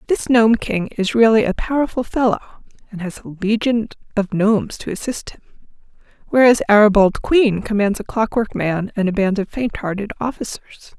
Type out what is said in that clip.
This Gnome King is really a powerful fellow, and has a legion of gnomes to assist him, whereas Aribald Queen commands a clockwork man and a band of faint-hearted officers.